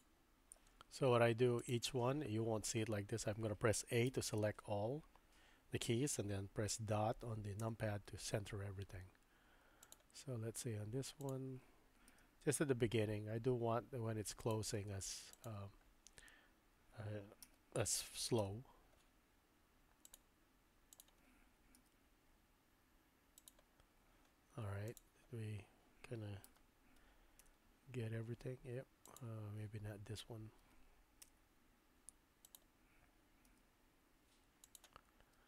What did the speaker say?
So what I do, each one, you won't see it like this. I'm going to press A to select all the keys and then press dot on the numpad to center everything. So let's see on this one, just at the beginning, I do want when it's closing as slow. Alright, we gonna get everything? Yep, maybe not this one.